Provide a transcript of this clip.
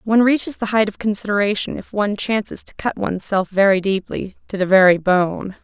One reaches the height of consideration if one chances to cut oneself very deeply, to the very bone.